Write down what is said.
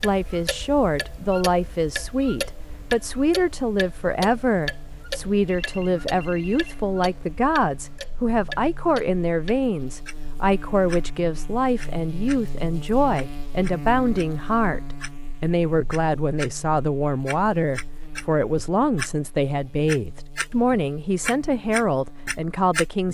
Life is short, though life is sweet, but sweeter to live forever. Sweeter to live ever youthful like the gods, who have ichor in their veins, ichor which gives life and youth and joy and a bounding heart. And they were glad when they saw the warm water, for it was long since they had bathed. Morning he sent a herald and called the king's